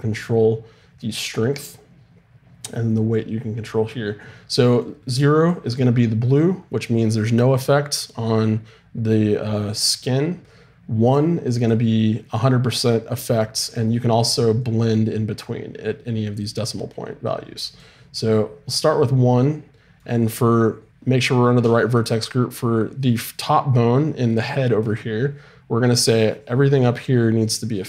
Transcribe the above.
control the strength and the weight you can control here. So 0 is going to be the blue, which means there's no effect on the skin. 1 is going to be 100% effect, and you can also blend in between at any of these decimal point values. So we'll start with 1, and make sure we're under the right vertex group. For the top bone in the head over here, we're going to say everything up here needs to be a